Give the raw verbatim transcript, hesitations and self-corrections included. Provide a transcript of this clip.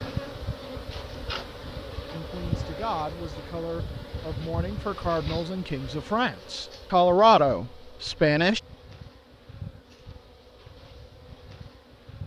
And Queens to God was the color of mourning for cardinals and kings of France. Colorado, Spanish.